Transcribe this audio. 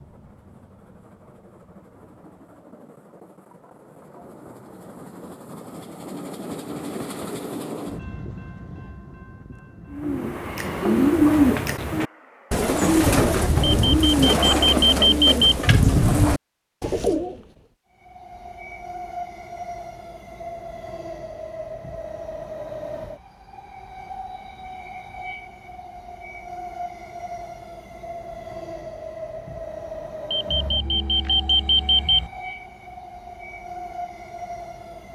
(no speech)